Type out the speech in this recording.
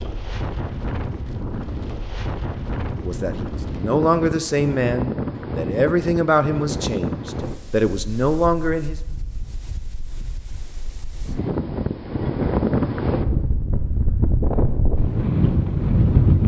was that he was no longer the same man, that everything about him was changed, that it was no longer in his...